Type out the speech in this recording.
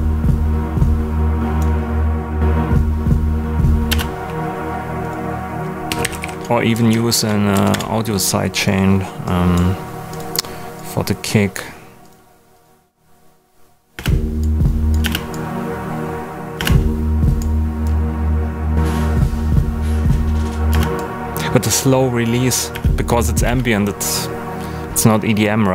Or even use an audio sidechain for the kick. But the slow release, because it's ambient, it's not EDM, right?